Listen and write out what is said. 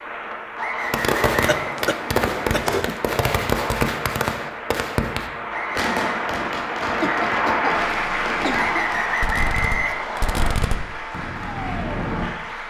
(no speech)